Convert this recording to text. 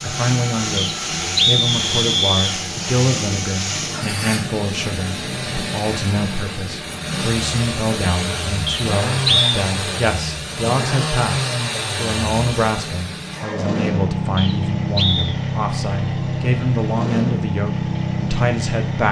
Finally undid, gave him a quart of lard, a gill of vinegar, and a handful of sugar, all to no purpose, for he soon fell down, and in 2 hours was dead. Yes, the ox had passed, for in all Nebraska, I was unable to find even one of them. Offside, gave him the long end of the yoke, and tied his head back